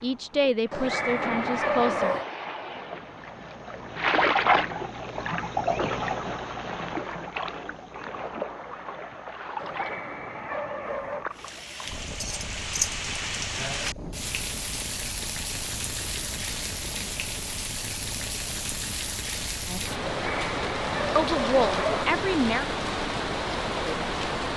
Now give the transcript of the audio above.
Each day they pushed their trenches closer. Over wolves, every miracle.